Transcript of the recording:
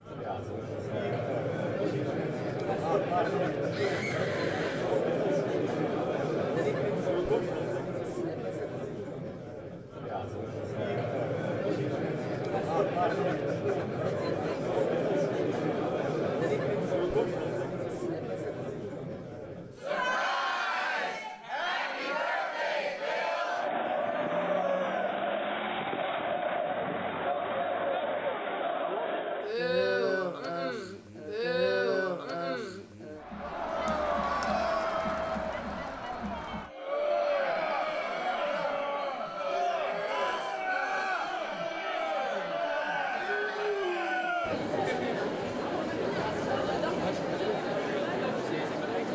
(no speech)